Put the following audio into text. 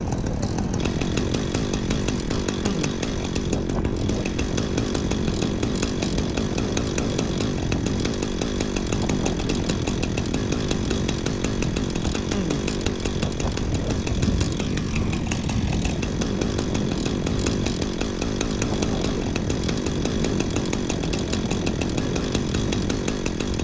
(no speech)